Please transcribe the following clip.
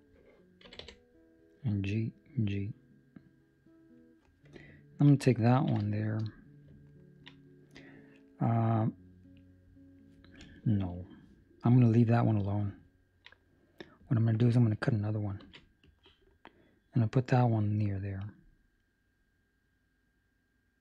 And G, G. I'm going to take that one there. No. I'm going to leave that one alone. What I'm going to do is I'm going to cut another one. I'm going to put that one near there.